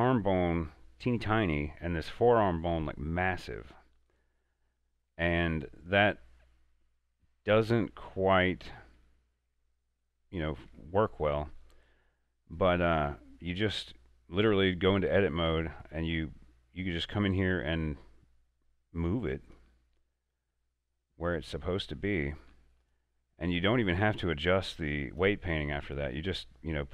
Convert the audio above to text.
arm bone teeny tiny and this forearm bone like massive. And that doesn't quite, you know, work well. But you just literally go into edit mode and you can just come in here and move it where it's supposed to be. And you don't even have to adjust the weight painting after that. You just, you know,